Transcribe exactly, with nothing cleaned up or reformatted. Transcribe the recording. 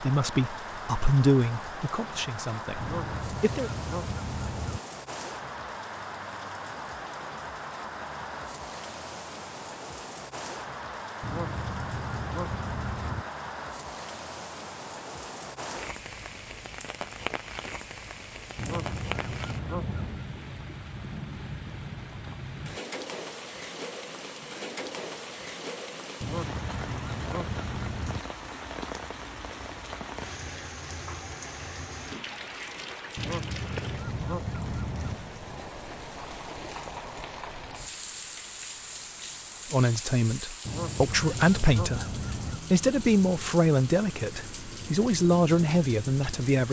They must be up and doing, accomplishing something. If they're on entertainment, sculptor and painter, instead of being more frail and delicate, he's always larger and heavier than that of the average